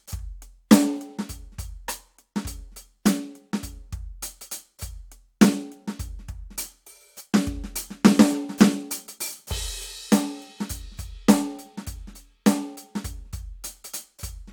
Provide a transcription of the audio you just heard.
(no speech)